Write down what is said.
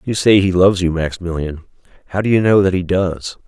You say he loves you, Maximilian. How do you know that he does?